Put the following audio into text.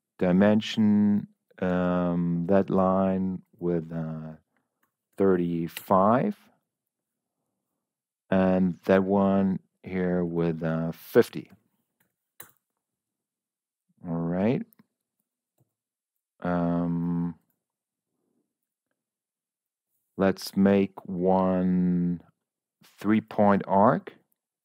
dimension that line with 35, and that one here with 50. All right. Let's make one 3-point arc.